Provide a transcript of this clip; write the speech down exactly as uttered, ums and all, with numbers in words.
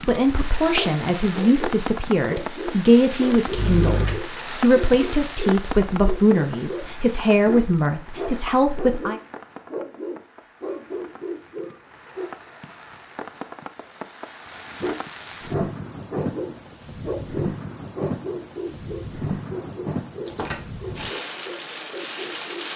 But in proportion as his youth disappeared, gaiety was kindled. He replaced his teeth with buffooneries, his hair with mirth, his health with iron.